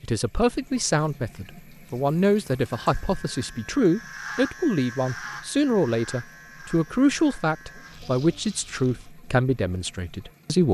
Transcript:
It is a perfectly sound method, for one knows that if a hypothesis be true, it will lead one, sooner or later, to a crucial fact by which its truth can be demonstrated.